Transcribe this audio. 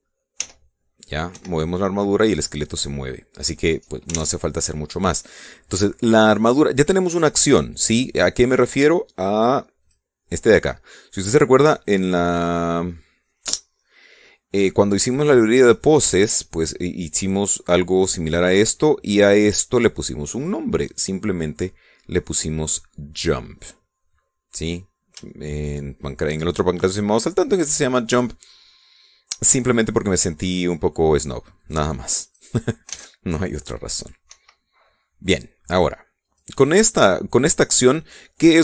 Ya, movemos la armadura y el esqueleto se mueve. Así que pues, no hace falta hacer mucho más. Entonces, la armadura, ya tenemos una acción, ¿sí? ¿A qué me refiero? A este de acá. Si usted se recuerda, en la... cuando hicimos la librería de poses, pues hicimos algo similar a esto. Y a esto le pusimos un nombre. Simplemente le pusimos jump. ¿Sí? En el otro Pancracio se llamaba saltando, en este se llama jump. Simplemente porque me sentí un poco snob. Nada más. No hay otra razón. Bien, ahora. Con esta acción, ¿qué es